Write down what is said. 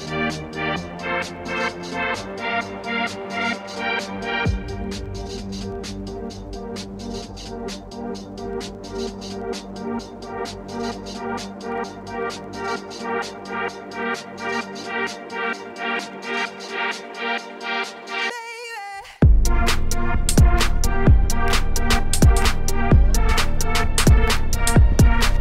(no speech)